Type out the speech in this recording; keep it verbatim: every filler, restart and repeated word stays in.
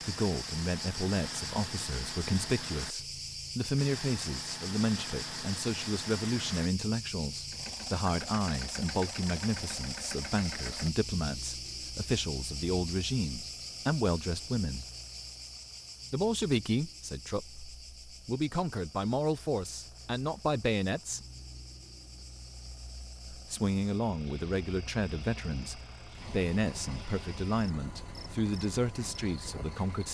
The gold and red epaulettes of officers were conspicuous. The familiar faces of the Menshevik and socialist revolutionary intellectuals. The hard eyes and bulky magnificence of bankers and diplomats, officials of the old regime, and well-dressed women. The Bolsheviki, said Trupp, will be conquered by moral force and not by bayonets. Swinging along with the regular tread of veterans, bayonets in perfect alignment, through the deserted streets of the conquered